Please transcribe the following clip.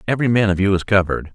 Every man of you is covered.